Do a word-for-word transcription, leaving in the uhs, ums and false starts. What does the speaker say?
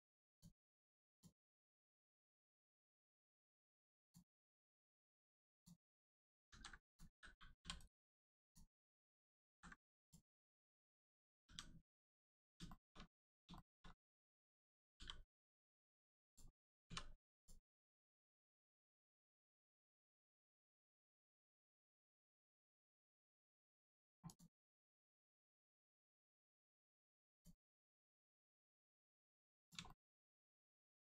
(no speech)